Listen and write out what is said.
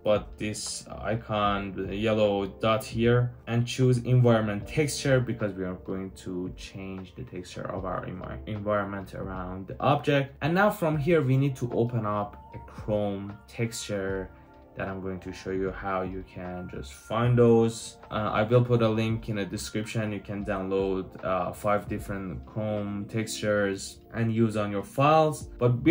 but this icon, the yellow dot here, and choose environment texture because we are going to change the texture of our environment around the object. And now from here we need to open up a Chrome texture that I'm going to show you how you can just find those. I will put a link in the description. You can download 5 different Chrome textures and use on your files. But